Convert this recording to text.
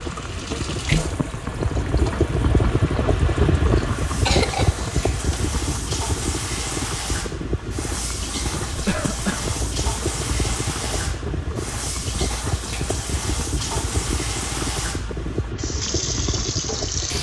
(no speech)